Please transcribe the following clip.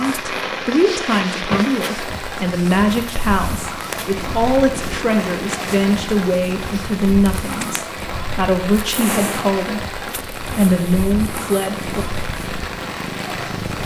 3 times upon the earth, and the magic palace, with all its treasures, vanished away into the nothingness, out of which he had called it, and the gnome fled.